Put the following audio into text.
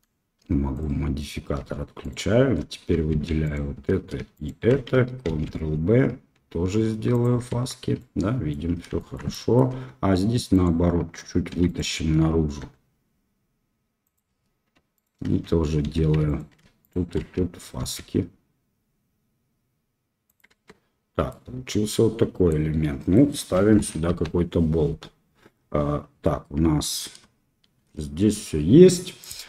Могу модификатор отключаю. Теперь выделяю вот это и это. Ctrl-B. Тоже сделаю фаски. Да, видим, все хорошо. А здесь наоборот, чуть-чуть вытащим наружу. И тоже делаю тут и тут фаски. Так, получился вот такой элемент. Ну, ставим сюда какой-то болт. Так, у нас здесь все есть.